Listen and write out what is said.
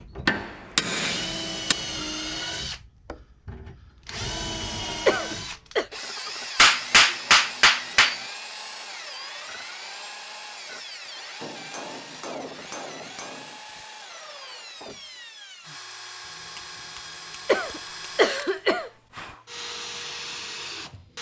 (no speech)